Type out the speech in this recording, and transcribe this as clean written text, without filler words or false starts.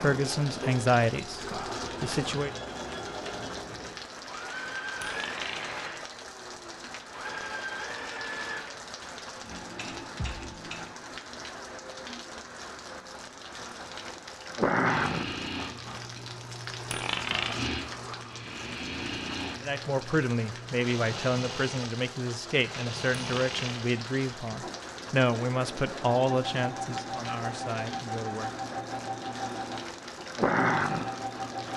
Ferguson's anxieties. The situation. Act more prudently, maybe by telling the prisoner to make his escape in a certain direction we had agreed upon. No, we must put all the chances on our side and go to work.